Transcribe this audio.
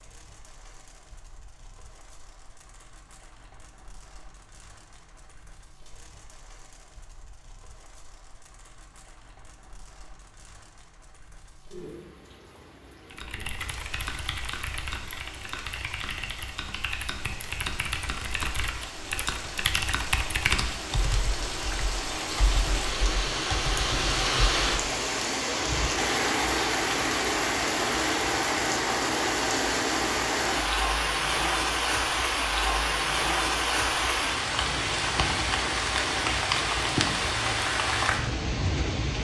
(no speech)